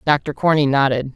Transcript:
Dr. Corney nodded.